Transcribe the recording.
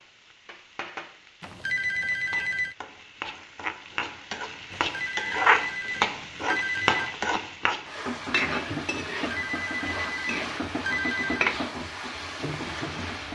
(no speech)